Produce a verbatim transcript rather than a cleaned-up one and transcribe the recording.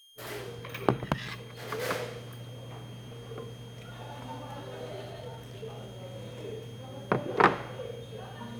(no speech)